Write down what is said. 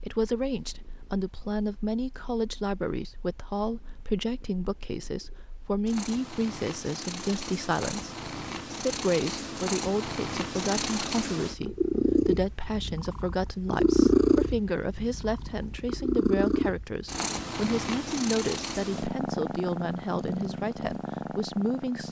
It was arranged on the plan of many college libraries with tall, projecting bookcases forming deep recesses of dusty silence. Fit graves for the old hates of forgotten controversy, the dead passions of forgotten lives. The finger of his left hand tracing the braille characters, when his nephew noticed that a pencil the old man held in his right hand was moving